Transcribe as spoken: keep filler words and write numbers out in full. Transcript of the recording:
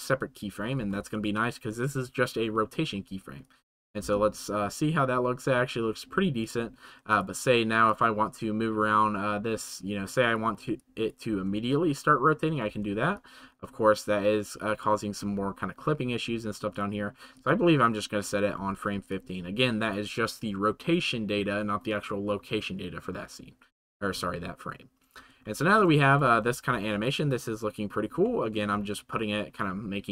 separate keyframe, and that's going to be nice because this is just a rotation keyframe. And so let's uh, see how that looks. It actually looks pretty decent. Uh, but say now if I want to move around uh, this, you know, say I want to it to immediately start rotating, I can do that. Of course, that is uh, causing some more kind of clipping issues and stuff down here. So I believe I'm just going to set it on frame fifteen. Again, that is just the rotation data, not the actual location data for that scene. Or sorry, that frame. And so now that we have uh, this kind of animation, this is looking pretty cool. Again, I'm just putting it, kind of making